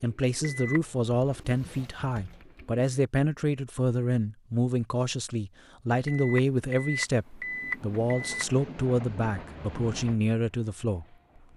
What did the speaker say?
In places, the roof was all of 10 feet high, but as they penetrated further in, moving cautiously, lighting the way with every step, the walls sloped toward the back, approaching nearer to the floor.